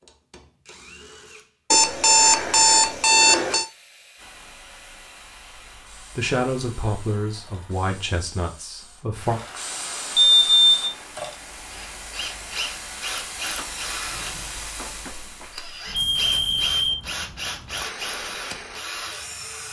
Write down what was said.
The shadows of poplars, of white chestnuts, of